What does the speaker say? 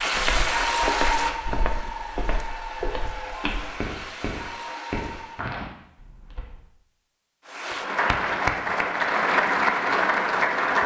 (no speech)